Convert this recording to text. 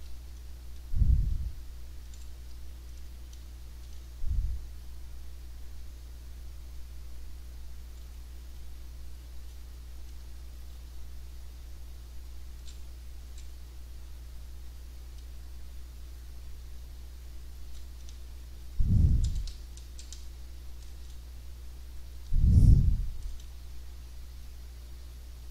(no speech)